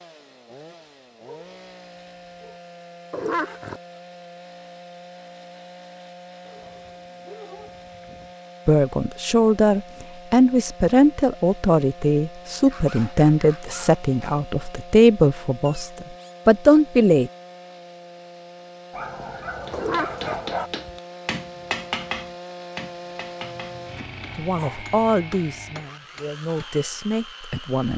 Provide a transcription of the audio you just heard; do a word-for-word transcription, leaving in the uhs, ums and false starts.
Berg on the shoulder, and with parental authority superintended the setting out of the table for Boston. But don't be late. One of all these men will notice Smith at one